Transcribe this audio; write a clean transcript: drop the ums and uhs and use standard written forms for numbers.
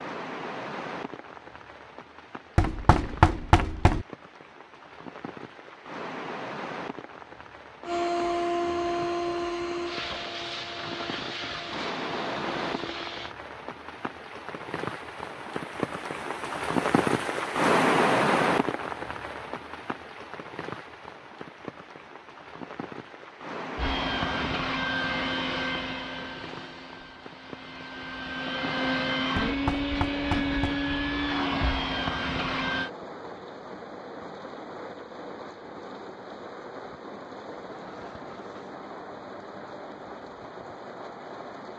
(no speech)